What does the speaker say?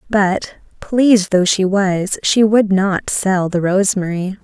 But, pleased though she was, she would not sell the rosemary.